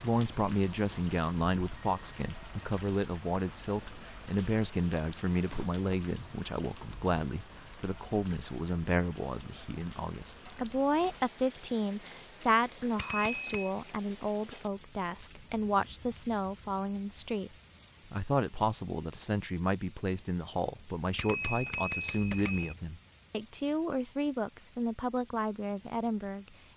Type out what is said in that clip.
Lawrence brought me a dressing gown lined with foxskin, a coverlet of wadded silk, and a bearskin bag for me to put my legs in, which I welcomed gladly, for the coldness was unbearable as the heat in August. A boy of 15 sat in a high stool at an old oak desk and watched the snow falling in the street. I thought it possible that a sentry might be placed in the hall, but my short pike ought to soon rid me of him. Take 2 or 3 books from the public library of Edinburgh